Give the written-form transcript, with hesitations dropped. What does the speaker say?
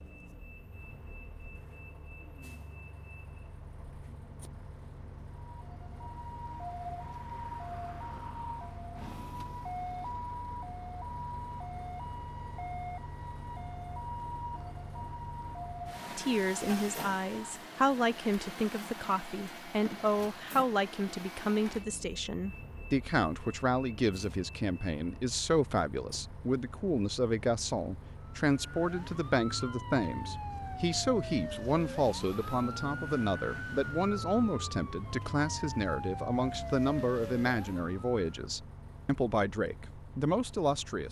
Tears in his eyes. How like him to think of the coffee, and oh, how like him to be coming to the station. The account which Rowley gives of his campaign is so fabulous, with the coolness of a garçon transported to the banks of the Thames. He so heaps one falsehood upon the top of another that one is almost tempted to class his narrative amongst the number of imaginary voyages. Example by Drake. The most illustrious